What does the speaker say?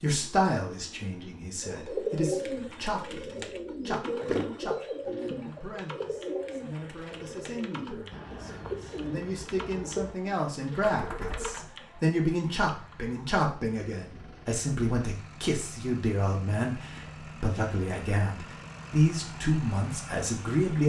Your style is changing, he said. It is choppy, choppy, choppy. Parenthesis, and then a parenthesis in parenthesis. And then you stick in something else in brackets. Then you begin chopping and chopping again. I simply want to kiss you, dear old man, but luckily I can't. These 2 months as agreeably